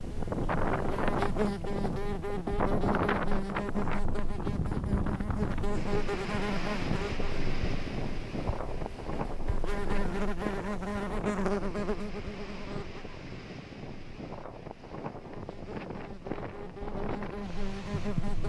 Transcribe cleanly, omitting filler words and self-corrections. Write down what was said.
(no speech)